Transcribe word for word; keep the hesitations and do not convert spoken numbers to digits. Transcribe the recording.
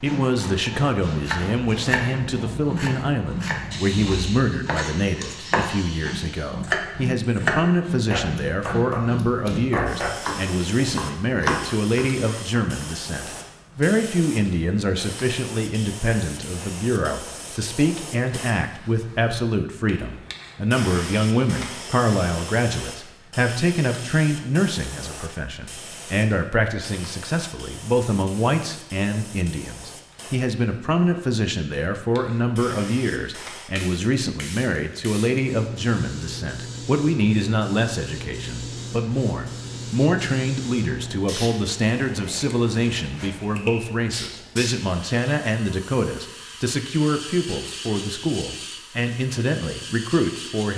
It was the Chicago Museum which sent him to the Philippine Islands, where he was murdered by the natives a few years ago. He has been a prominent physician there for a number of years and was recently married to a lady of German descent. Very few Indians are sufficiently independent of the Bureau to speak and act with absolute freedom. A number of young women, Carlisle graduates, have taken up trained nursing as a profession and are practicing successfully both among whites and Indians. He has been a prominent physician there for a number of years and was recently married to a lady of German descent. What we need is not less education, but more. More trained leaders to uphold the standards of civilization before both races. Visit Montana and the Dakotas to secure pupils for the school and incidentally recruits for